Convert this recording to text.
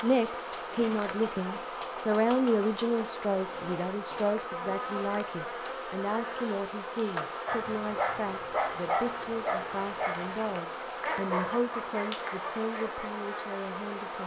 Next, key node looking, surround the original stroke with other strokes exactly like it and ask him what he sees. Put like fact that bit 2 are faster than dog and in consequence return the upon which they are held upon.